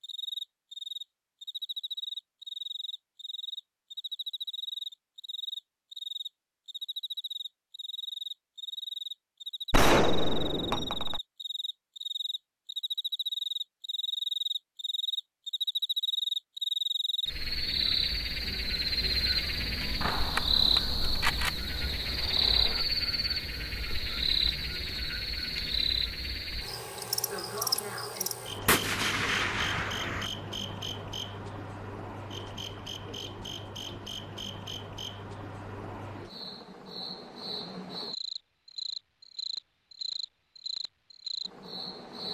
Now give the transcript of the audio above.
(no speech)